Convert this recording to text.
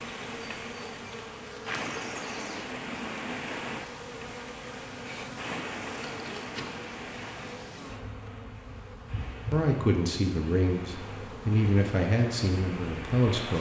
Or I couldn't see the rings, and even if I had seen them over a telescope,